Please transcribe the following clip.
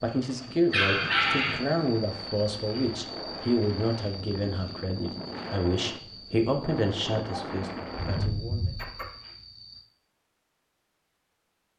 But Mrs. Gilroy still clung with a force for which he would not have given her credit. I wish he opened and shut his fist, but he wondered.